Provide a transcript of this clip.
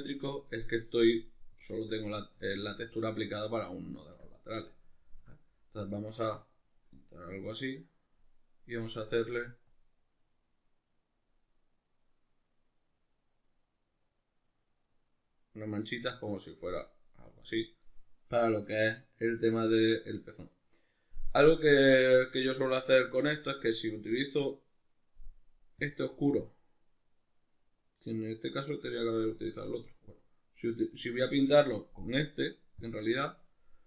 es que solo tengo la textura aplicada para uno de los laterales. Entonces vamos a pintar algo así y vamos a hacerle unas manchitas como si fuera algo así para lo que es el tema del pezón. Algo que yo suelo hacer con esto es que si utilizo este oscuro, que en este caso tenía que haber utilizado el otro, bueno, si voy a pintarlo con este, en realidad